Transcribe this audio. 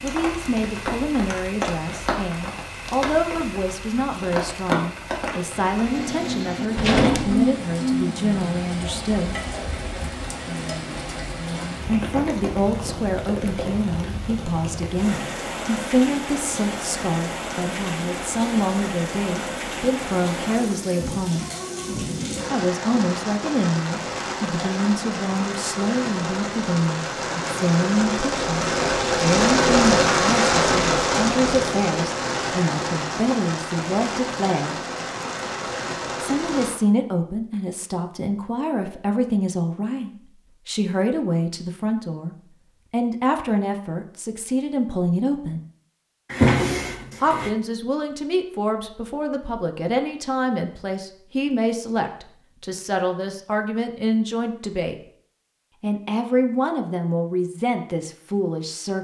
Higgins made the preliminary address, and, although her voice was not very strong, the silent intention of her hearing permitted her to be generally understood. In front of the old square open piano, he paused again, and fingered the silk scarf that had, at some long ago date, been thrown carelessly upon it. I was almost like an inmate, who began to wander slowly about the room, examining the picture, everything that passes in his country's affairs, and I could readily see what declared. Someone has seen it open and has stopped to inquire if everything is all right. She hurried away to the front door, and after an effort, succeeded in pulling it open. Hopkins is willing to meet Forbes before the public at any time and place he may select to settle this argument in joint debate. And every one of them will resent this foolish circus.